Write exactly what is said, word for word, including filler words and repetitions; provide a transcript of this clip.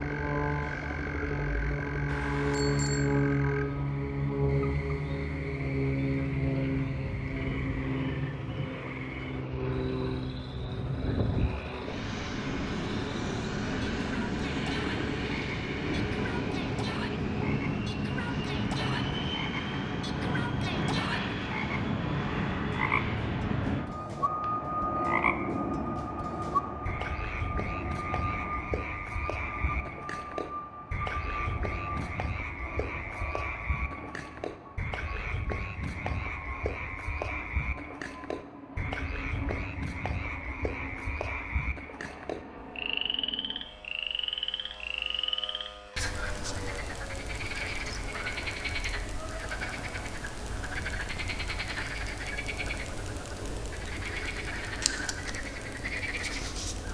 (no speech)